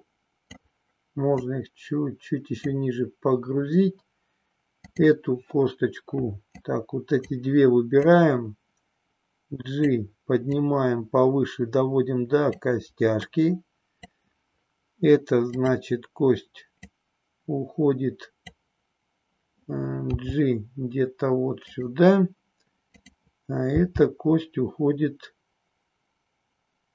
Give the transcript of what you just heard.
Можно их чуть-чуть еще ниже погрузить. Эту косточку. Так, вот эти две выбираем. G поднимаем повыше, доводим до костяшки. Это значит кость уходит G где-то вот сюда. А эта кость уходит